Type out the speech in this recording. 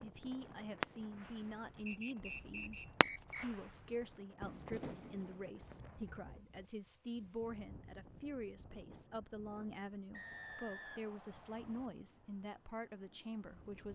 If he I have seen be not indeed the fiend, he will scarcely outstrip me in the race, he cried, as his steed bore him at a furious pace up the long avenue. There was a slight noise in that part of the chamber which was